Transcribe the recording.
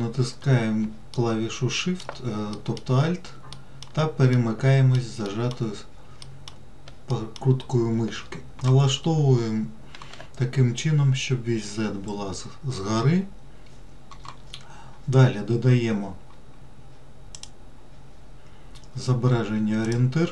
Натискаємо клавішу Shift, тобто Alt, та перемикаємось з зажатою прокруткою мишки. Налаштовуємо таким чином, щоб вісь Z була згори. Далі додаємо зображення орієнтир.